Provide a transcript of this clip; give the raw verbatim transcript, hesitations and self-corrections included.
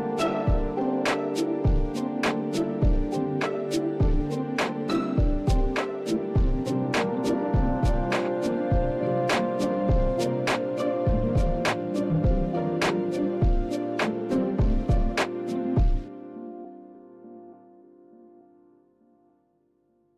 (no speech)